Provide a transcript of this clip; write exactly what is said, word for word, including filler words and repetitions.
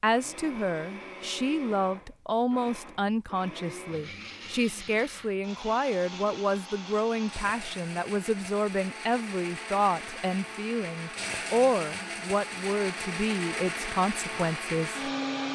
As to her, she loved almost unconsciously. She scarcely inquired what was the growing passion that was absorbing every thought and feeling, or what were to be its consequences.